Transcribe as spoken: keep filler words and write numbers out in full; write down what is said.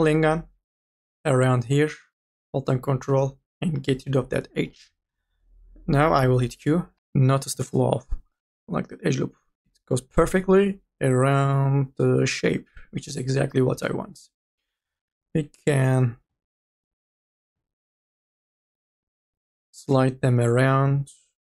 Klingon around here. Hold down control and get rid of that edge. Now I will hit Q. Notice the flow of like the edge loop. It goes perfectly around the shape, which is exactly what I want. We can slide them around